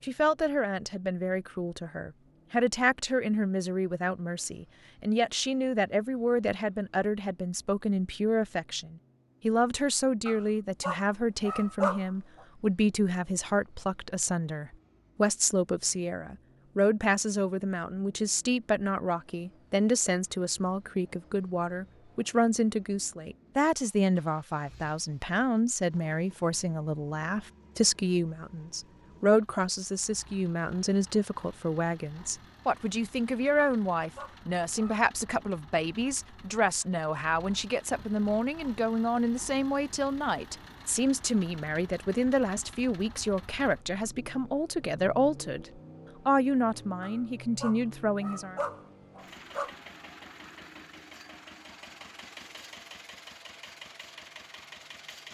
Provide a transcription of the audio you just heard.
She felt that her aunt had been very cruel to her, had attacked her in her misery without mercy, and yet she knew that every word that had been uttered had been spoken in pure affection. He loved her so dearly that to have her taken from him would be to have his heart plucked asunder. West slope of Sierra. Road passes over the mountain, which is steep but not rocky, then descends to a small creek of good water, which runs into Goose Lake. "That is the end of our 5,000 pounds, said Mary, forcing a little laugh. Siskiyou Mountains. Road crosses the Siskiyou Mountains and is difficult for wagons. What would you think of your own wife? Nursing perhaps a couple of babies, dressed nohow when she gets up in the morning and going on in the same way till night? It seems to me, Mary, that within the last few weeks your character has become altogether altered. Are you not mine?" he continued, throwing his arm.